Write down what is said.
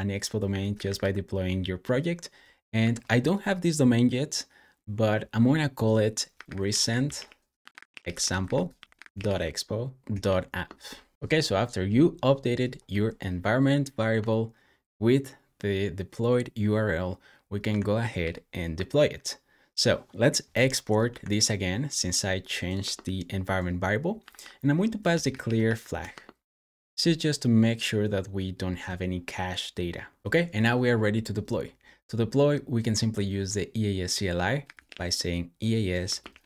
an Expo domain just by deploying your project. And I don't have this domain yet, but I'm going to call it recent example.expo.app. Okay, so after you updated your environment variable with the deployed URL, we can go ahead and deploy it. So let's export this again since I changed the environment variable, and I'm going to pass the clear flag. This is just to make sure that we don't have any cache data. Okay, and now we are ready to deploy. To deploy, we can simply use the EAS CLI by saying EAS